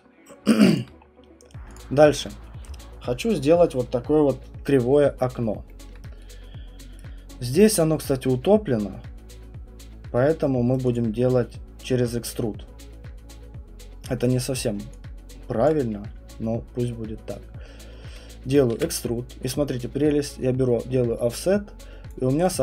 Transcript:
Дальше. Хочу сделать вот такое вот кривое окно. Здесь оно, кстати, утоплено, поэтому мы будем делать через экструд. Это не совсем правильно, но пусть будет так. Делаю экструд, и смотрите, прелесть, я делаю офсет, и у меня